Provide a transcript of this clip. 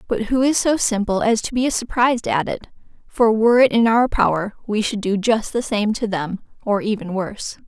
But who is so simple as to be surprised at it? For were it in our power, we should do just the same to them, or even worse.